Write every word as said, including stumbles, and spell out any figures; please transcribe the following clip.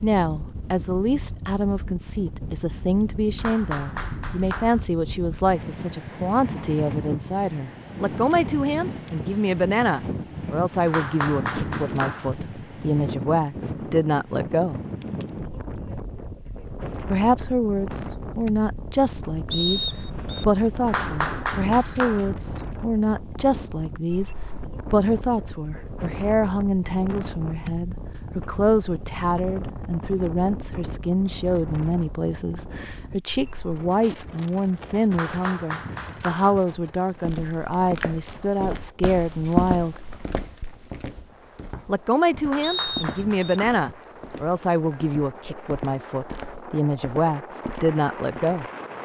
Now, as the least atom of conceit is a thing to be ashamed of, you may fancy what she was like with such a quantity of it inside her. Let go my two hands and give me a banana, or else I will give you a kick with my foot. The image of wax did not let go. Perhaps her words were not just like these, but her thoughts were. Perhaps her words were not just like these, but her thoughts were. Her hair hung in tangles from her head. Her clothes were tattered, and through the rents her skin showed in many places. Her cheeks were white and worn thin with hunger. The hollows were dark under her eyes, and they stood out scared and wild. Let go my two hands and give me a banana, or else I will give you a kick with my foot. The image of wax did not let go.